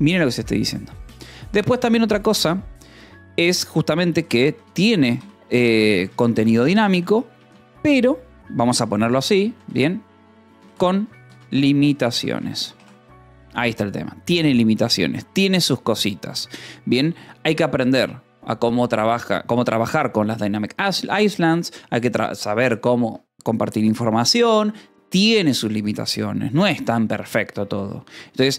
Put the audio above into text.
Miren lo que se está diciendo. Después también otra cosa es justamente que tiene contenido dinámico, pero, vamos a ponerlo así, bien, con limitaciones. Ahí está el tema. Tiene limitaciones, tiene sus cositas. Bien, hay que aprender a cómo trabajar con las Dynamic Islands, hay que saber cómo compartir información. Tiene sus limitaciones, no es tan perfecto todo. Entonces